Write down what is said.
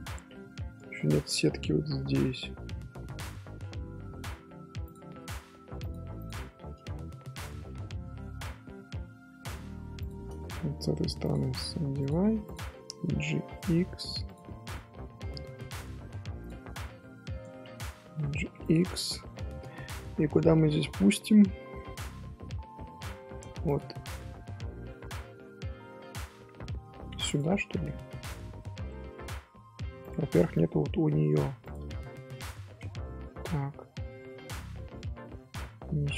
Еще нет сетки вот здесь. Вот с этой стороны SendDevy, GX, и куда мы здесь пустим? Вот сюда, что ли? Во-первых, нету вот у нее. Так, не